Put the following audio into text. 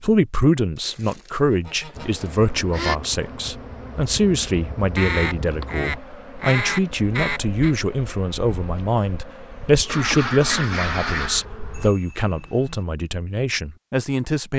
Fully prudence, not courage, is the virtue of our sex. And seriously, my dear Lady Delacour, I entreat you not to use your influence over my mind, lest you should lessen my happiness, though you cannot alter my determination." As the anticipated